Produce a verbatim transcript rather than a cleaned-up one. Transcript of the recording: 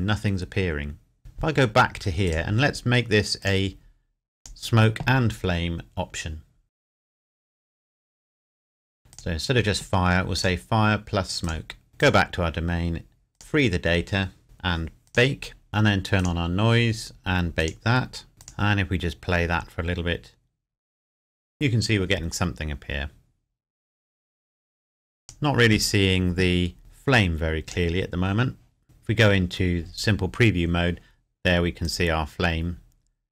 nothing's appearing. If I go back to here and let's make this a smoke and flame option. So instead of just fire, we'll say fire plus smoke. Go back to our domain, free the data and bake, and then turn on our noise and bake that. And if we just play that for a little bit, you can see we're getting something appear. Not really seeing the flame very clearly at the moment. If we go into simple preview mode, there we can see our flame